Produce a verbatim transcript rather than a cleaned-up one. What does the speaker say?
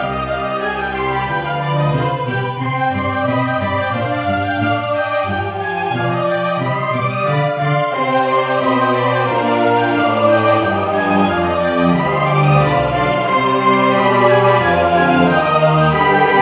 (no speech)